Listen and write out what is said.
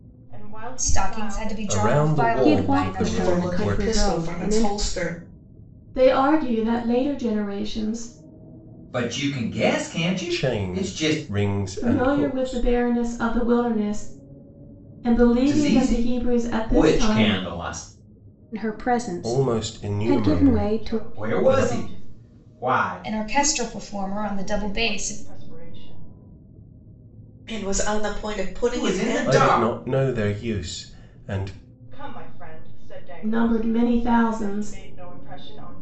Stockings had to be drawn violently by the former pistol from its holster. They argue that later generations... But you can guess, can't you? Chains, it's just rings familiar with the barrenness of the wilderness and believing that the Hebrews at this time... her presence almost had given way to... Where was he? Why? An orchestral performer on the double bass. And was on the point of putting his hand down. I did not know their use, and... Come, my friend, said Dangle. Numbered many thousands.